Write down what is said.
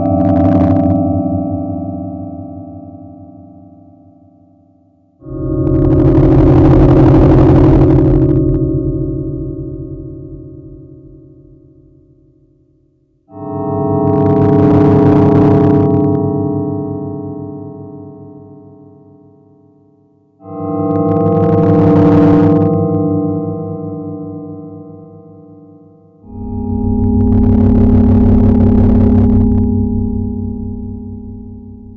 (no speech)